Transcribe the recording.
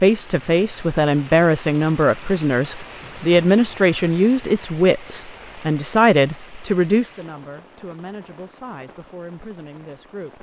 Face to face with an embarrassing number of prisoners, the administration used its wits and decided to reduce the number to a manageable size before imprisoning this group.